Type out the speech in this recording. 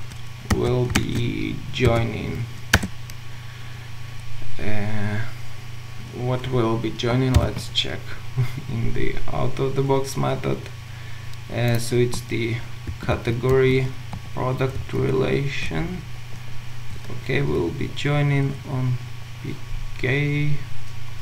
will be joining. What will be joining? Let's check in the out of the box method. So it's the category product relation. Okay, we'll be joining on PK